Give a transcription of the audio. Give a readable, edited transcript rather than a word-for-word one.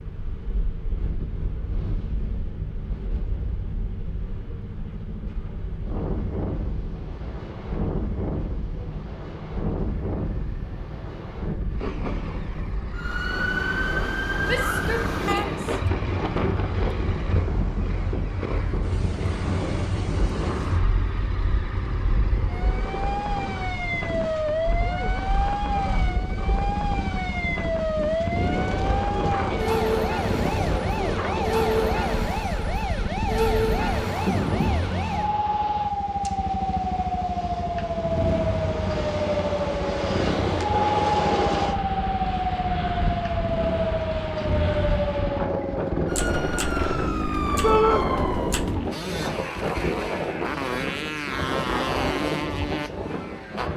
(no speech)